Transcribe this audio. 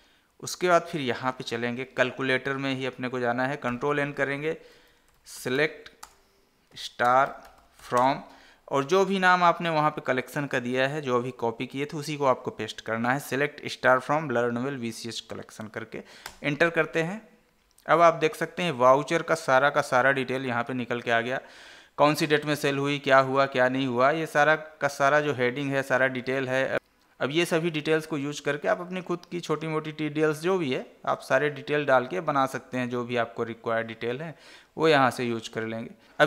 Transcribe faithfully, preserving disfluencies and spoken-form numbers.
उसके बाद फिर यहाँ पे चलेंगे, कैलकुलेटर में ही अपने को जाना है, कंट्रोल एन करेंगे, सिलेक्ट स्टार फ्रॉम, और जो भी नाम आपने वहाँ पे कलेक्शन का दिया है, जो भी कॉपी किए थे उसी को आपको पेस्ट करना है। Select star from लर्नवेल VCS collection करके एंटर करते हैं। अब आप देख सकते हैं वाउचर का सारा का सारा डिटेल यहाँ पे निकल के आ गया, कौन सी डेट में सेल हुई, क्या हुआ क्या नहीं हुआ, ये सारा का सारा जो हेडिंग है सारा डिटेल है। अब ये सभी डिटेल्स को यूज करके आप अपनी खुद की छोटी मोटी टीडीएल्स जो भी है आप सारे डिटेल डाल के बना सकते हैं, जो भी आपको रिक्वायर्ड डिटेल है वो यहाँ से यूज कर लेंगे। अब